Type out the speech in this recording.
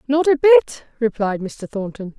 "Not a bit," replied Mr. Thornton.